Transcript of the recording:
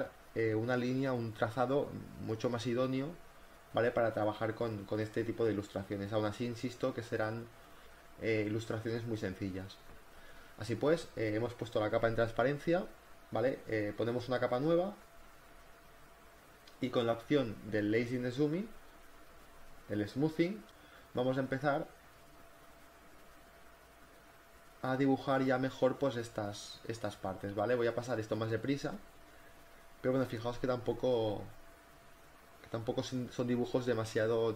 una línea, un trazado mucho más idóneo, ¿vale? Para trabajar con este tipo de ilustraciones. Aún así, insisto que serán ilustraciones muy sencillas. Así pues, hemos puesto la capa en transparencia, ¿vale? Ponemos una capa nueva y con la opción del Lazy Zooming, el Smoothing, vamos a empezar a dibujar ya mejor pues estas partes, ¿vale? Voy a pasar esto más deprisa, pero bueno, fijaos que tampoco son dibujos demasiado